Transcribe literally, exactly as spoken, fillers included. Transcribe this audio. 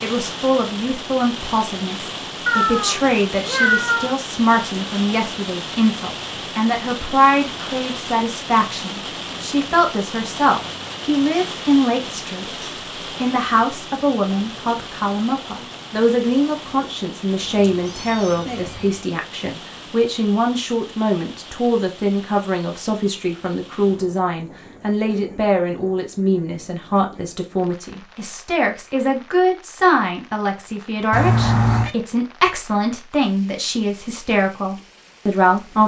It was full of youthful impulsiveness. It betrayed that she was still smarting from yesterday's insult, and that her pride craved satisfaction. She felt this herself. He lived in Lake Street, in the house of a woman called Kalamopa. There was a gleam of conscience in the shame and terror of this hasty action, which in one short moment tore the thin covering of sophistry from the cruel design, and laid it bare in all its meanness and heartless deformity. Hysterics is a good sign, Alexey Fyodorovitch. It's an excellent thing that she is hysterical, said Ralph.